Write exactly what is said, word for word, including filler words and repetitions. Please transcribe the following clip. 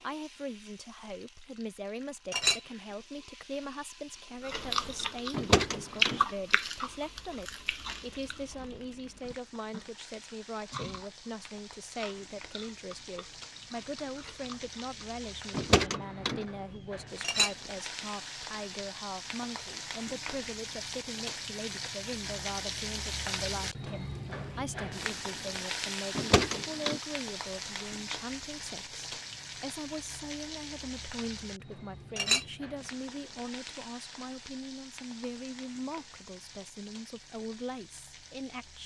I have reason to hope that Miserrimus Dexter can help me to clear my husband's character of the stain that the Scottish verdict has left on it. It is this uneasy state of mind which sets me writing with nothing to say that can interest you. My good old friend did not relish meeting a man at dinner who was described as half tiger, half monkey, and the privilege of sitting next to Lady Clarinda rather daunted and delighted him. I studied everything that can make me fully agreeable to your enchanting sex. As I was saying, I had an appointment with my friend. She does me the honour to ask my opinion on some very remarkable specimens of old lace. In action.